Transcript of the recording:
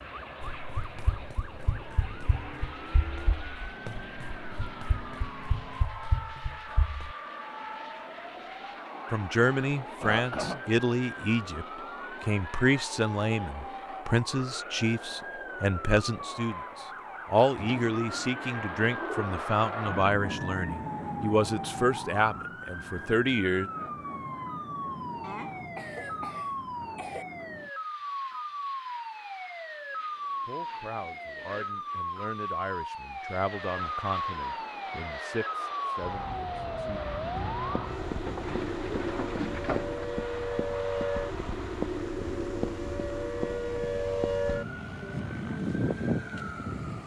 From Germany, France, Italy, Egypt came priests and laymen, princes, chiefs, and peasant students, all eagerly seeking to drink from the fountain of Irish learning. He was its first abbot, and for 30 years whole crowds of ardent and learned Irishmen traveled on the continent in the 6th, 7th, and 16th.